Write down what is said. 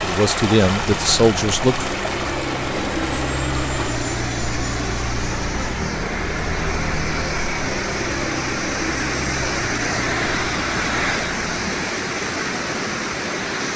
It was to them that the soldiers looked for.